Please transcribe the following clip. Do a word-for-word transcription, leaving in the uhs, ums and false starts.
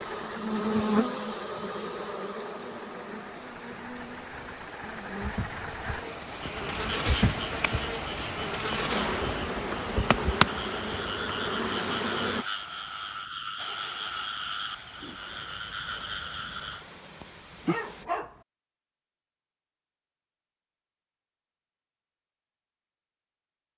(no speech)